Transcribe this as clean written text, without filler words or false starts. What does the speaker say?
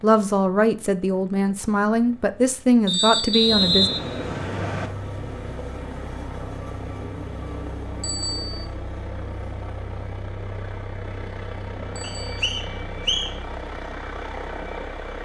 "Love's all right," said the old man, smiling, "but this thing has got to be on a business."